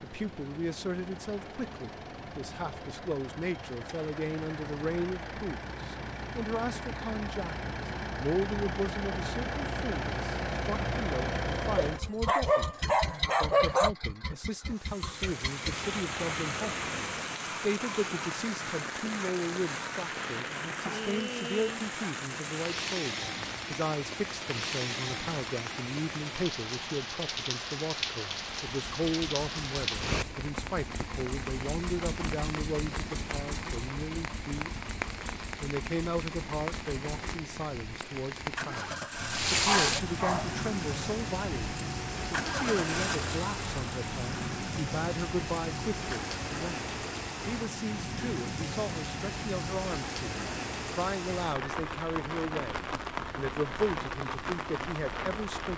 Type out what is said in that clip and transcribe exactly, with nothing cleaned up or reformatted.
The pupil reasserted itself quickly, this half-disclosed nature fell again under the reign of prudence, and her astrakhan jacket, moulding a bosom of a certain fullness, struck the note of defiance more definitely. Doctor Halpin, assistant house surgeon of the City of Dublin Hospital, stated that the deceased had two lower ribs fractured and had sustained severe contusions of the right shoulder. His eyes fixed themselves on a paragraph in the evening paper which he had propped against the water-colour. It was cold autumn weather, but in spite of the cold they wandered up and down the roads of the park for nearly three hours. When they came out of the park they walked in silence towards the tram. But here she began to tremble so violently that, fearing another collapse on her part, he bade her good-bye quickly and left her. He was seized too, and he saw her stretching out her arms to him, crying aloud as they carried her away, and it revolted him to think that he had ever spoken